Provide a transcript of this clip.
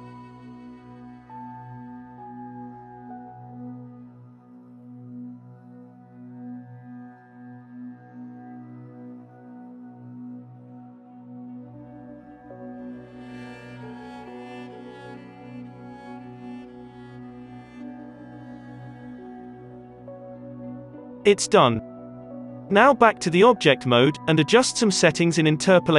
It's done. Now back to the object mode, and adjust some settings in interpolation.